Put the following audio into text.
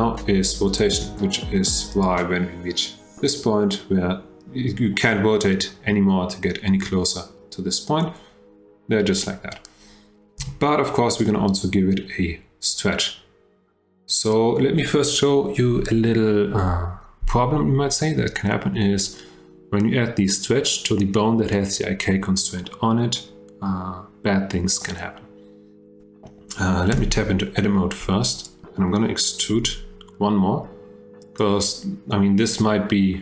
Now is rotation, which is why when we reach this point where you can't rotate anymore to get any closer to this point, they're just like that. But of course we can also give it a stretch. So let me first show you a little problem, you might say, that can happen is when you add the stretch to the bone that has the IK constraint on it, bad things can happen. Let me tap into edit mode first, and I'm going to extrude one more, because I mean this might be